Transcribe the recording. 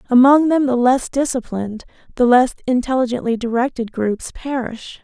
Among them, the less disciplined, the less intelligently directed groups perish.